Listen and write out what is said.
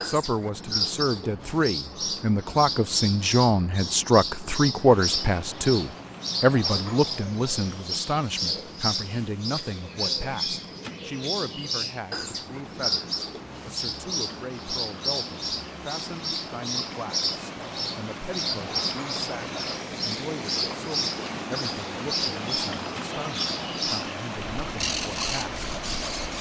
Supper was to be served at 3, and the clock of St. Jean had struck 2:15. Everybody looked and listened with astonishment, comprehending nothing of what passed. She wore a beaver hat with blue feathers, a surtout of gray pearl velvet, fastened with diamond clasps, and a petticoat of blue satin, embroidered with silver. Everybody looked and listened with astonishment, comprehending nothing of what passed.